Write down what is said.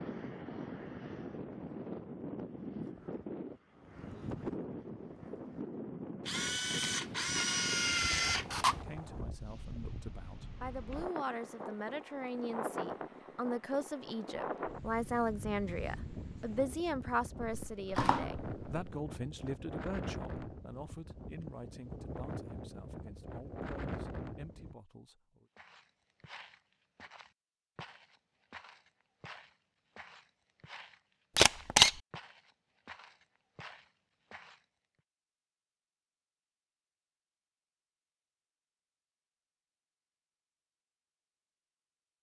Came to myself and looked about. By the blue waters of the Mediterranean Sea, on the coast of Egypt, lies Alexandria, a busy and prosperous city of the day. That goldfinch lived at a bird shop and offered, in writing, to barter himself against old clothes, empty bottles.